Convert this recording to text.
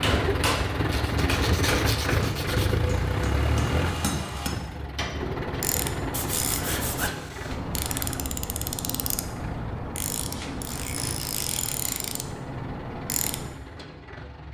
(no speech)